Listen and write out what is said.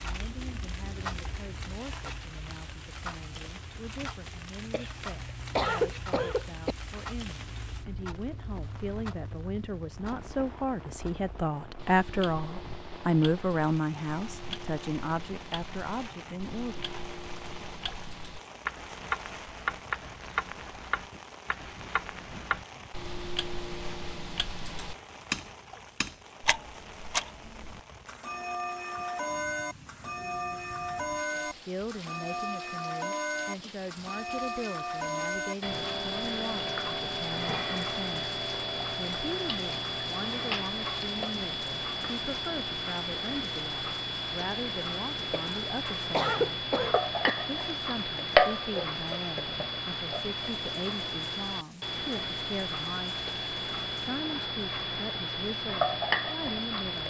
Landing inhabiting the coast north from the mouth of the Columbia were different in many respects from those farther south or inland, and he went home feeling that the winter was not so hard as he had thought, after all. I move around my house, touching object after object in order. Skilled in the making of canoes, and showed marked ability in navigating the strong waters of the channels and sounds. When Peter Mink wandered along a stream in winter, he preferred to travel under the ice rather than walk upon the upper side of it. This is sometimes 2 feet in diameter and from 60 to 80 feet long, so as to scare the mice. Simon Streeter let his whistle out right in the middle